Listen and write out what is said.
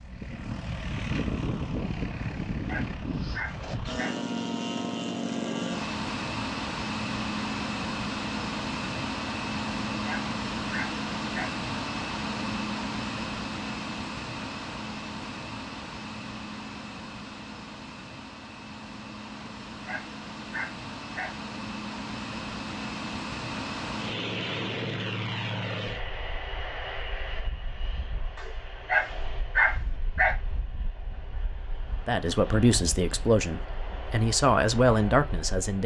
That is what produces the explosion, and he saw as well in darkness as in